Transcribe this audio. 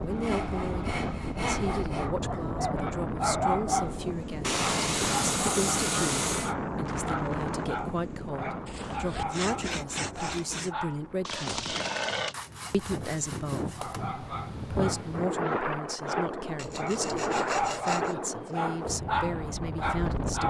When the alcohol is heated in a watch glass with a drop of strong sulfuric acid, it begins to heat and is then allowed to get quite cold. A drop of nitric acid produces a brilliant red colour. Treatment as above. Post-mortem appearances not characteristic. Fragments of leaves or berries may be found in the stone.